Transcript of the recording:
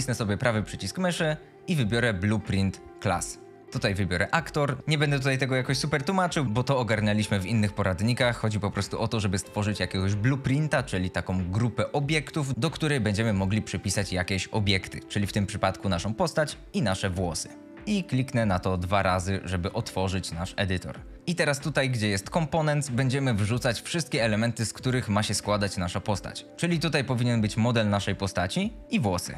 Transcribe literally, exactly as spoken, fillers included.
Wcisnę sobie prawy przycisk myszy i wybiorę Blueprint Class. Tutaj wybiorę aktor. Nie będę tutaj tego jakoś super tłumaczył, bo to ogarnialiśmy w innych poradnikach. Chodzi po prostu o to, żeby stworzyć jakiegoś blueprinta, czyli taką grupę obiektów, do której będziemy mogli przypisać jakieś obiekty, czyli w tym przypadku naszą postać i nasze włosy. I kliknę na to dwa razy, żeby otworzyć nasz edytor. I teraz tutaj, gdzie jest Components, będziemy wrzucać wszystkie elementy, z których ma się składać nasza postać. Czyli tutaj powinien być model naszej postaci i włosy.